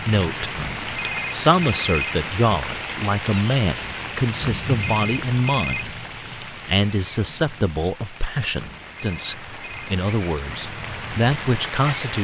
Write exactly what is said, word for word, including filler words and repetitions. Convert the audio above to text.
Note: some assert that God, like a man, consists of body and mind, and is susceptible of passion, since, in other words, that which constitutes